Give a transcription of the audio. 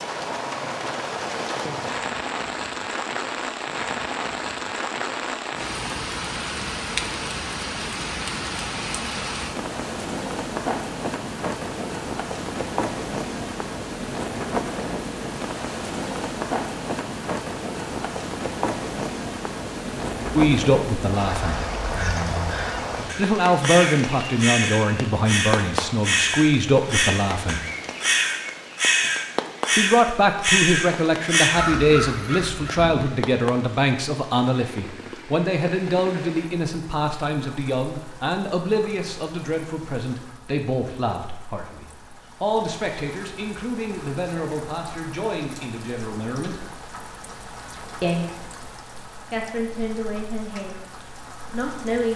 Squeezed up with the laughing. Little Alf Bergen popped in round the door and hid behind Bernie, snug, squeezed up with the laughing. He brought back to his recollection the happy days of blissful childhood together on the banks of Anna Liffey, when they had indulged in the innocent pastimes of the young, and, oblivious of the dreadful present, they both laughed heartily. All the spectators, including the venerable pastor, joined in the general merriment. Yes. Catherine turned away her head, not knowing